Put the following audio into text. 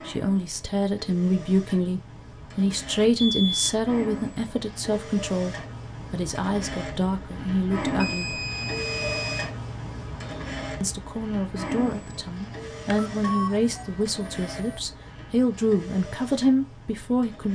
She only stared at him rebukingly, and he straightened in his saddle with an effort at self-control, but his eyes got darker and he looked ugly. Against the corner of his door at the time, and when he raised the whistle to his lips, Hale drew and covered him before he could